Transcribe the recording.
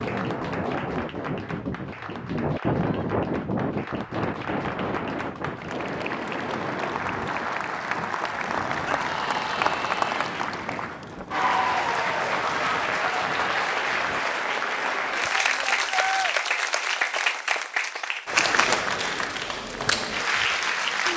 (no speech)